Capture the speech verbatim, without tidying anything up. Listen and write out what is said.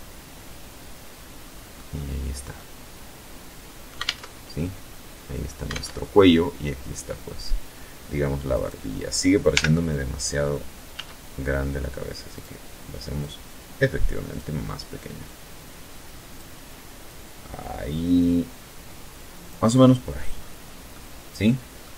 Y ahí está. ¿Sí? Ahí está nuestro cuello y aquí está, pues, digamos, la barbilla. Sigue pareciéndome demasiado grande la cabeza, así que lo hacemos efectivamente más pequeño. Ahí, más o menos por ahí. ¿Sí?